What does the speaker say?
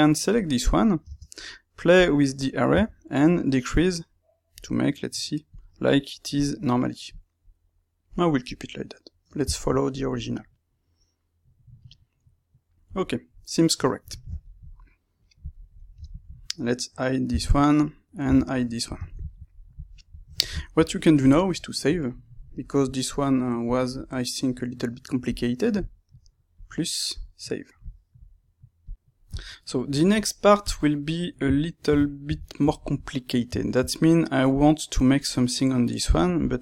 and select this one, play with the array, and decrease to make, let's see, like it is normally. I will keep it like that. Let's follow the original. Okay, seems correct. Let's hide this one, and hide this one. What you can do now is to save, because this one was, I think, a little bit complicated, plus save. So the next part will be a little bit more complicated. That means I want to make something on this one, but